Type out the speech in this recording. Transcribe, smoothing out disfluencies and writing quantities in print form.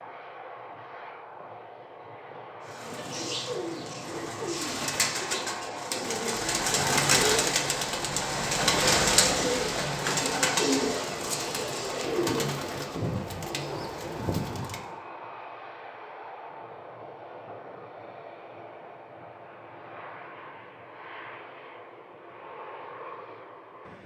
(no speech)